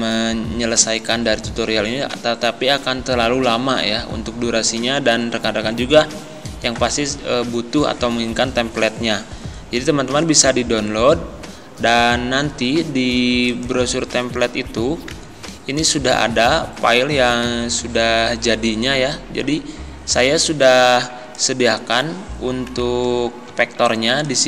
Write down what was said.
menyelesaikan dari tutorial ini, tetapi akan terlalu lama ya untuk durasinya, dan rekan-rekan juga yang pasti butuh atau menginginkan template-nya. Jadi teman-teman bisa di-download, dan nanti di brosur template itu ini sudah ada file yang sudah jadinya ya. Jadi saya sudah sediakan untuk vektornya di sini.